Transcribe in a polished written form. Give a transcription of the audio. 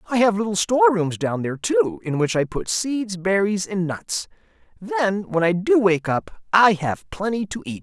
I have little storerooms down there, too, in which I put seeds, berries, and nuts. Then, when I do wake up, I have plenty to eat.